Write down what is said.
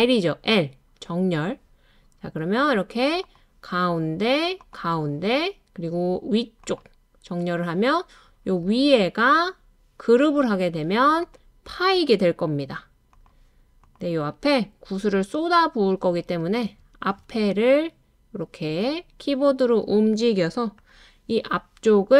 L이죠. L. 정렬. 자, 그러면 이렇게 가운데, 그리고 위쪽 정렬을 하면 요 위에가 그룹을 하게 되면 파이게 될 겁니다. 네, 요 앞에 구슬을 쏟아 부을 거기 때문에 앞에를 이렇게 키보드로 움직여서 이 앞쪽을